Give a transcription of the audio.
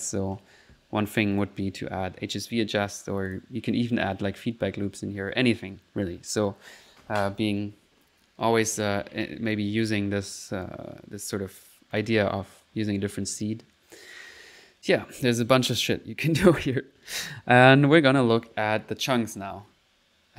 So one thing would be to add HSV adjust, or you can even add like feedback loops in here, anything really. So being always maybe using this this sort of idea of using a different seed. Yeah, there's a bunch of shit you can do here. And we're gonna look at the chunks now.